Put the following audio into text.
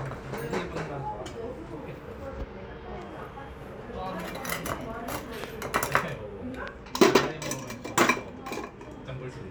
(no speech)